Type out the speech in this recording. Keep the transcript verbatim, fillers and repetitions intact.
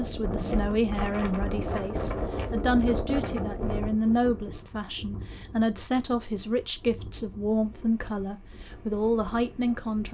with the snowy hair and ruddy face, had done his duty that year in the noblest fashion, and had set off his rich gifts of warmth and colour with all the heightening contrast